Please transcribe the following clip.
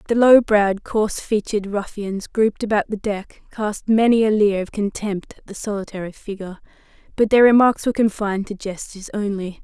The low-browed, coarse-featured ruffians grouped about the deck cast many a leer of contempt at the solitary figure, but their remarks were confined to gestures only.